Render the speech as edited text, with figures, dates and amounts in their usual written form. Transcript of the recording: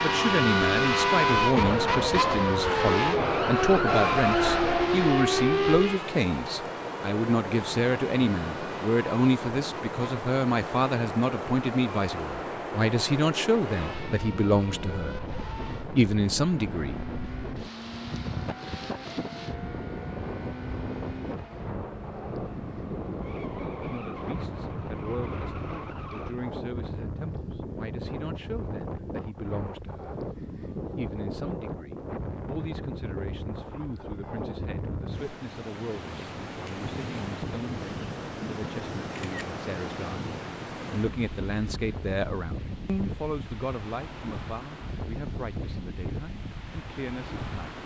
But should any man, in spite of warnings, persist in his folly, and talk about rents, he will receive blows of canes. I would not give Sarah to any man, were it only for this: because of her my father has not appointed me viceroy. Why does he not show, then, that he belongs to her, even in some degree? Not at feasts, at royal festivals, or during services at temples. Why does he not show, then, that he belongs to her, even in some degree? All these considerations flew through the prince's head with the swiftness of a whirlwind, while he was sitting on his stone bench under the chestnut trees in Sarah's garden, and looking at the landscape there around him. The moon follows the god of light from afar. We have brightness in the daytime and clearness at night.